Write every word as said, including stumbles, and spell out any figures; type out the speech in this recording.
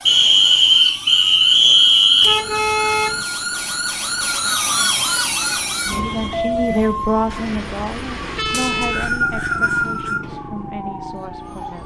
Eventually, they brought him a dollar, nor had any expectations from any source for him.